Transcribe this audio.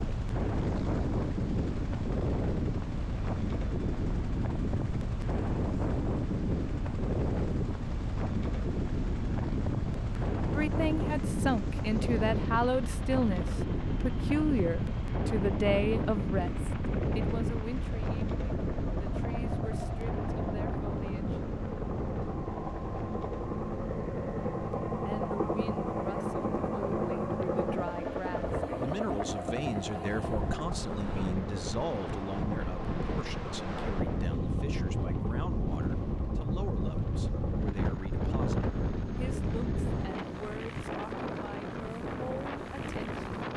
Everything had sunk into that hallowed stillness, peculiar to the day of rest. It was a wintry evening. The trees were stripped of their foliage, and the wind rustled coldly through the dry grass. The minerals of veins are therefore constantly being dissolved along their upper portions and carried down the fissures by groundwater to lower levels, where they are redeposited. His looks and words occupied her whole attention.